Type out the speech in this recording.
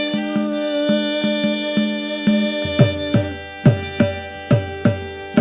(no speech)